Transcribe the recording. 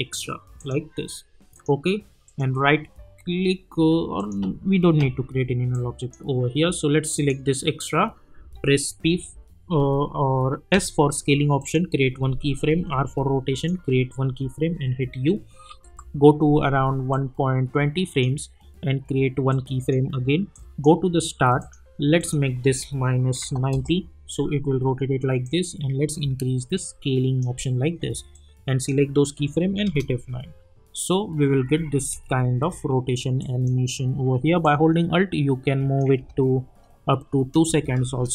extra like this. Okay, and right click, or we don't need to create any null object over here. So let's select this extra, press P or S for scaling option, create one keyframe, R for rotation, create one keyframe, and hit U. Go to around 1.20 frames and create one keyframe again. Go to the start, let's make this -90, so it will rotate it like this, and let's increase the scaling option like this and select those keyframe and hit F9. So we will get this kind of rotation animation over here. By holding Alt, you can move it to up to 2 seconds also.